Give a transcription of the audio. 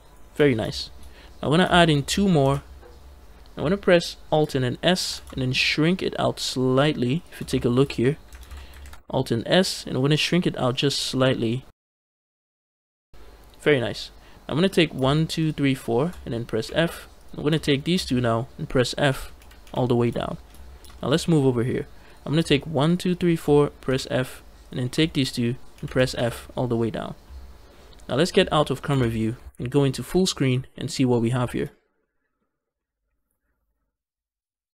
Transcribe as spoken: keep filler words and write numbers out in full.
Very nice. I'm going to add in two more. I'm going to press Alt and an S and then shrink it out slightly. If you take a look here, Alt and S, and I'm going to shrink it out just slightly. Very nice. I'm going to take one, two, three, four, and then press F. I'm going to take these two now and press F all the way down. Now let's move over here. I'm going to take one, two, three, four, press F, and then take these two and press F all the way down. Now let's get out of camera view and go into full screen and see what we have here.